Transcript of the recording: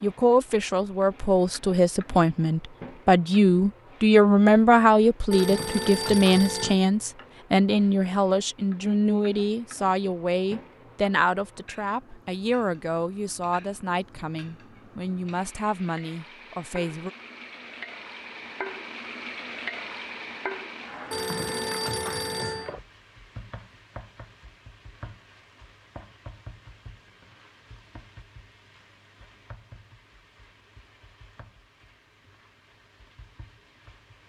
Your co-officials were opposed to his appointment, but do you remember how you pleaded to give the man his chance, and in your hellish ingenuity saw your way then out of the trap? A year ago you saw this night coming, when you must have money or face